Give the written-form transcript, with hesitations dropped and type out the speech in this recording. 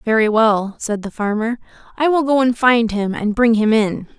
"Very well," said the farmer. "I will go and find him and bring him in."